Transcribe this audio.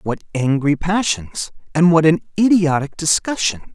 What angry passions! And what an idiotic discussion!